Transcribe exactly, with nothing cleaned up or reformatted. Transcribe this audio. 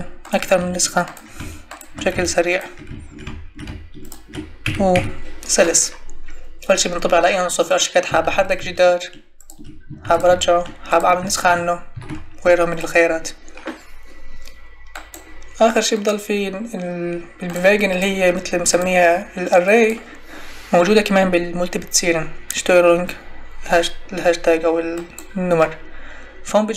أكثر من نسخة بشكل سريع وسلس. أول شي بنطبع على أي عنصر في أرشيكاد، حاب أحرك جدار، حاب أرجعه، حاب أعمل نسخة عنه، وغيره من الخيارات. آخر شي بضل في البيفاجن اللي هي مثل مسميها الأري، موجودة كمان بالمولتيبل سيرن شتورنج الهاشتاج أو النمر. فهم